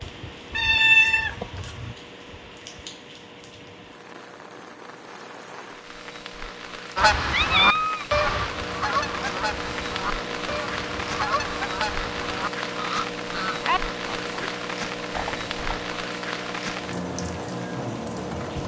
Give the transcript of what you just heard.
(no speech)